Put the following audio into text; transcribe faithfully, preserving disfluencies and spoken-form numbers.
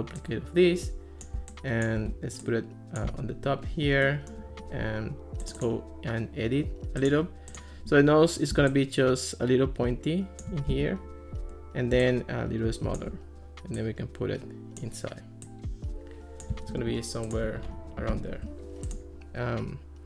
duplicate of this, and let's put it uh, on the top here, and let's go and edit a little. So the nose is going to be just a little pointy in here, and then a little smaller, and then we can put it inside. It's going to be somewhere around there. Um,